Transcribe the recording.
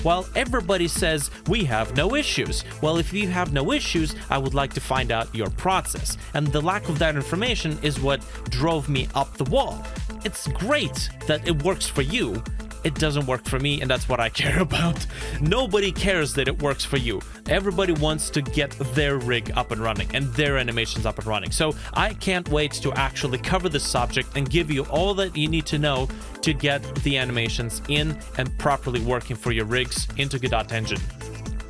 while everybody says we have no issues. Well, if you have no issues, I would like to find out your process. And the lack of that information is what drove me up the wall. It's great that it works for you. It doesn't work for me, and that's what I care about. Nobody cares that it works for you. Everybody wants to get their rig up and running and their animations up and running. So I can't wait to actually cover this subject and give you all that you need to know to get the animations in and properly working for your rigs into Godot Engine.